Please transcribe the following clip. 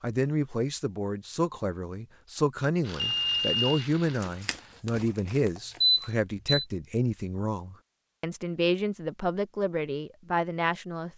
I then replaced the board so cleverly, so cunningly, that no human eye, not even his, could have detected anything wrong. Against invasions of the public liberty by the national